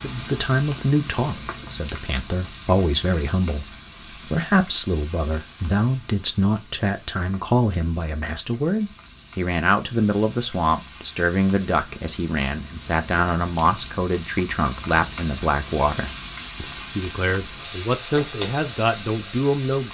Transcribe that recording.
"It was the time of the new talk," said the panther, always very humble. "Perhaps, little brother, thou didst not that time call him by a master word?" He ran out to the middle of the swamp, disturbing the duck as he ran, and sat down on a moss-coated tree trunk lapped in the black water. "He declared, in what sense they has got don't do 'em no